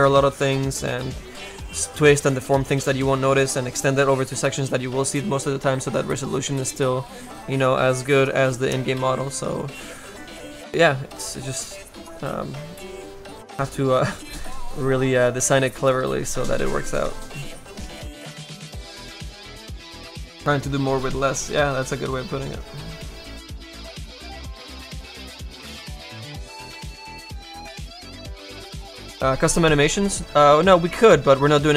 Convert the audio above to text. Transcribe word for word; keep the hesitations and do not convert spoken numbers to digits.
a lot of things and twist and deform things that you won't notice and extend that over to sections that you will see most of the time, so that resolution is still, you know, as good as the in-game model. So yeah, it's just um, have to uh, really uh, design it cleverly so that it works out. Trying to do more with less. Yeah, that's a good way of putting it. Uh, custom animations? Uh, no, we could, but we're not doing